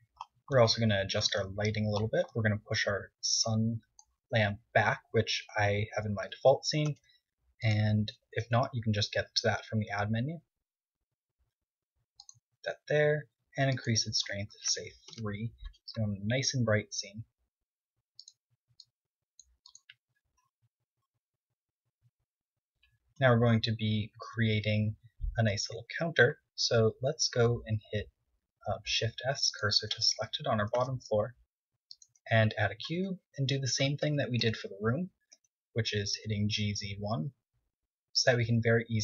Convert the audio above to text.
We're also going to adjust our lighting a little bit. We're going to push our sun lamp back, which I have in my default scene, and if not, you can just get to that from the add menu. Put that there, and increase its strength to say 3. So a nice and bright scene. Now we're going to be creating a nice little counter, so let's go and hit Shift S, cursor to selected on our bottom floor, and add a cube, and do the same thing that we did for the room, which is hitting GZ1, so that we can very easily